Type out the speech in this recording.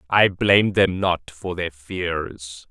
I blame them not for their fears.